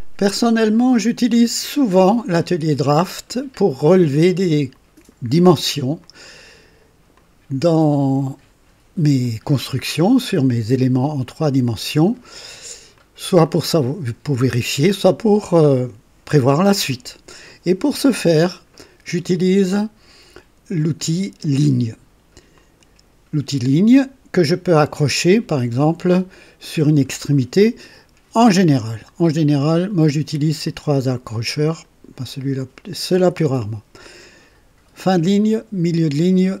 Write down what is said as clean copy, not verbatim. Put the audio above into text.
Personnellement, j'utilise souvent l'atelier Draft pour relever des dimensions dans mes constructions, sur mes éléments en 3 dimensions, soit pour vérifier, soit pour prévoir la suite. Et pour ce faire, j'utilise l'outil ligne. L'outil ligne que je peux accrocher, par exemple, sur une extrémité en général. En général, moi j'utilise ces 3 accrocheurs, celui-là plus rarement. Fin de ligne, milieu de ligne,